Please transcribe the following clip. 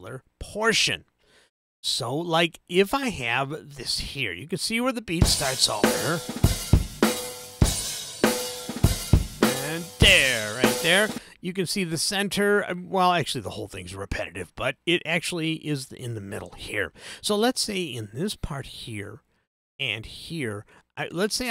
portion. So, like, if I have this here, you can see where the beat starts over. And there, right there. You can see the center. Well, actually, the whole thing's repetitive, but it actually is in the middle here. So let's say in this part here and here, let's say